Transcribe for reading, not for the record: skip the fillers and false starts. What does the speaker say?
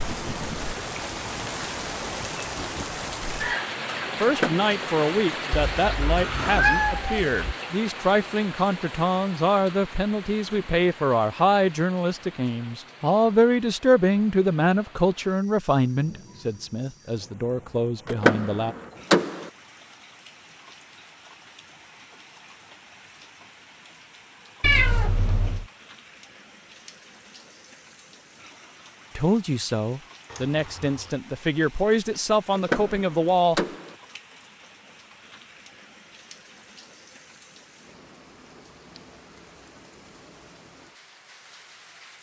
First night for a week that light hasn't appeared. These trifling contretemps are the penalties we pay for our high journalistic aims. All very disturbing to the man of culture and refinement," said Smith, as the door closed behind the latter. "Told you so." The next instant the figure poised itself on the coping of the wall.